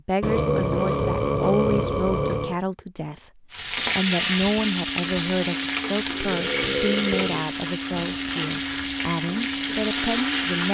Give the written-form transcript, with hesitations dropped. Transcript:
beggars on horseback always rode their cattle to death, and that no one had ever heard of a silk purse being made out of a sow's ear, adding that a penny would